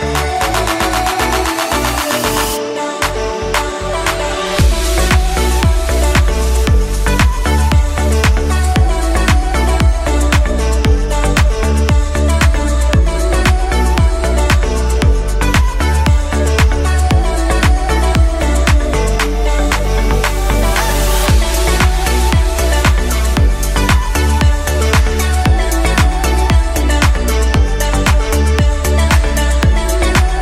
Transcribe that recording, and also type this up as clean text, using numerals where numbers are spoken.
(no speech)